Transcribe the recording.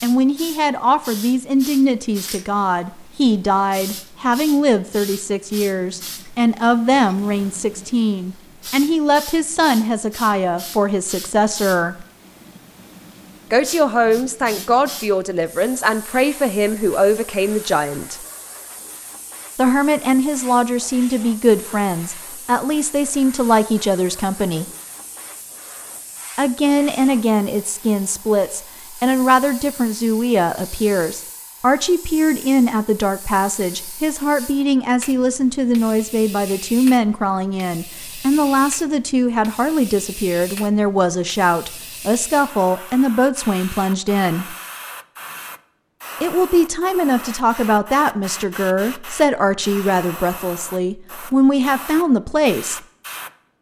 And when he had offered these indignities to God, he died, having lived 36 years, and of them reigned 16. And he left his son Hezekiah for his successor. Go to your homes, thank God for your deliverance, and pray for him who overcame the giant. The hermit and his lodger seemed to be good friends. At least they seemed to like each other's company. Again and again its skin splits, and a rather different Zuia appears. Archie peered in at the dark passage, his heart beating as he listened to the noise made by the two men crawling in, and the last of the two had hardly disappeared when there was a shout, a scuffle, and the boatswain plunged in. "It will be time enough to talk about that, Mr. Gurr," said Archie rather breathlessly, "when we have found the place."